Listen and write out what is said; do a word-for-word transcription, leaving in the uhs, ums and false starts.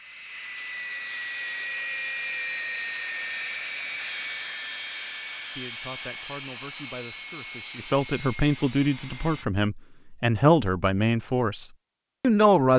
He had caught that cardinal virtue by the skirt as she felt it her painful duty to depart from him, and held her by main force. You know, Rod,